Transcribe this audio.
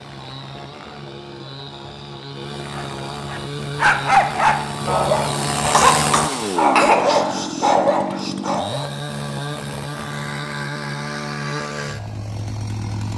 (no speech)